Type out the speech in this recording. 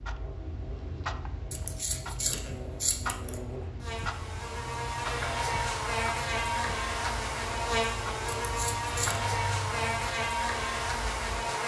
(no speech)